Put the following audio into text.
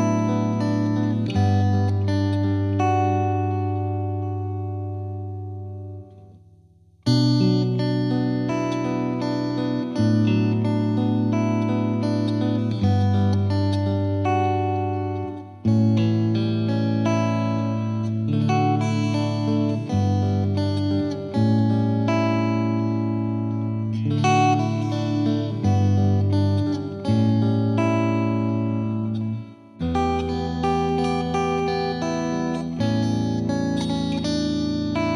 (no speech)